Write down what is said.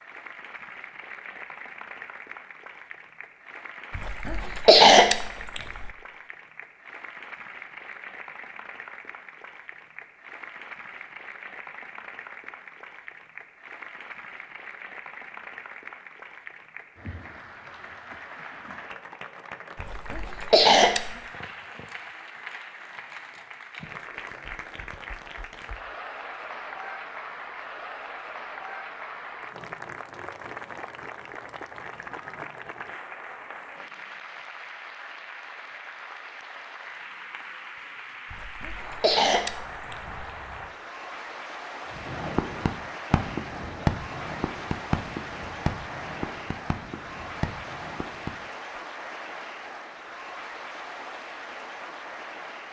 (no speech)